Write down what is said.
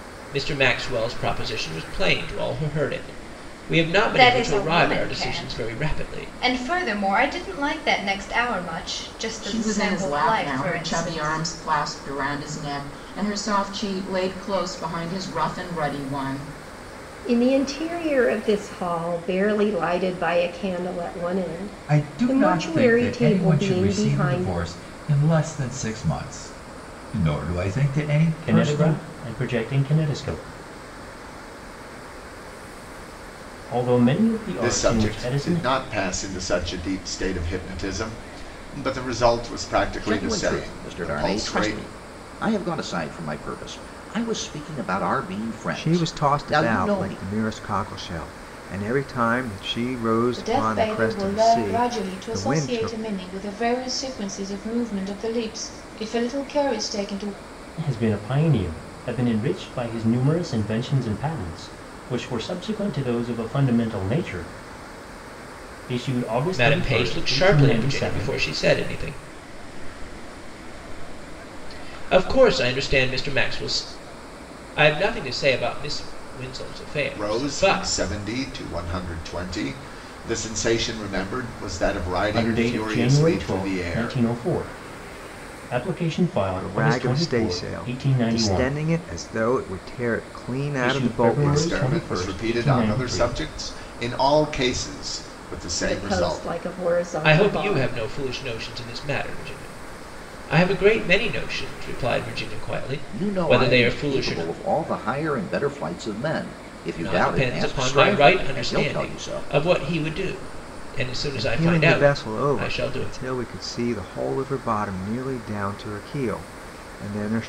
Mr. Maxwell's proposition was plain to all who heard it. We have not been able to arrive at our decisions very rapidly. And furthermore, I didn't like that next hour much, just as a sample of life, for instance. She was in his lap now, her chubby arms clasped around his neck, and her soft cheek laid close behind his rough and ruddy one. In the interior of this hall, barely lighted by a candle at one end, I do not think that anyone should receive a divorce in less than 6 months. Nor do I think that any kinetograph and projecting kinetoscope. Although many of the arts subject did not pass into such a deep state of hypnotism, but the result was practically the same. Mr. Darnay, trust me. I have gone aside from my purpose. I was speaking about our being friends. She was tossed about like the merest cockleshell, and every time that she rose upon the crest of the sea, gradually to associate a meaning with the various sequences of movement of the lips, if a little care is taken to... He has been a pioneer, have been enriched by his numerous inventions and patents, which were subsequent to those of a fundamental nature. Issued August 31st, Madam Page looked sharply at Virginia before she said anything. Of course I understand Mr. Maxwell's... I have nothing to say about Miss Winslow's affairs. Rose from 70 to 120. The sensation remembered was that of riding furiously through the air. 1904. Application file, a rag of staysail, extending it as though it would tear it clean out of the bolt. The experiment was repeated on other subjects, in all cases, with the same result. I hope you have no foolish notions in this matter, Virginia. I have a great many notions, replied Virginia quietly. You know whether they are foolish or not. Of all the higher and better flights of men. If you doubt it, depends upon my right understanding of what he would do. And as soon as I find out, I shall do it. Until we could see the whole of her bottom nearly down to her keel, and then her